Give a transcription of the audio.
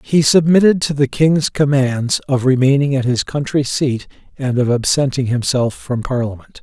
He submitted to the king's commands of remaining at his country seat and of absenting himself from Parliament.